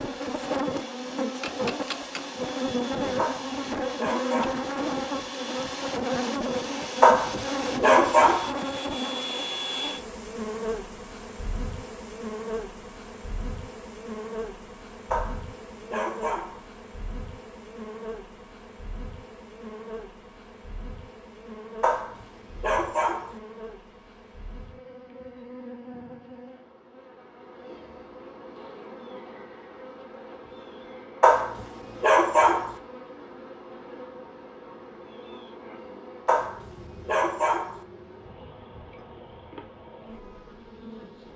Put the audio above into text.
(no speech)